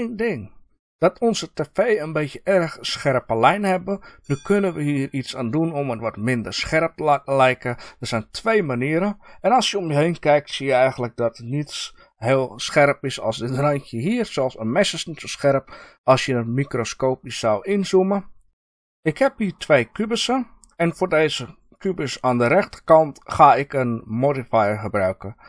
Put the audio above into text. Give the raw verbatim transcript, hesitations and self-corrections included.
één ding. Dat onze tv een beetje erg scherpe lijn hebben. Nu kunnen we hier iets aan doen om het wat minder scherp te laten lijken. Er zijn twee manieren. En als je om je heen kijkt, zie je eigenlijk dat het niet heel scherp is als dit randje hier. Zoals een mes is niet zo scherp als je een microscopisch zou inzoomen. Ik heb hier twee kubussen. En voor deze kubus aan de rechterkant ga ik een modifier gebruiken.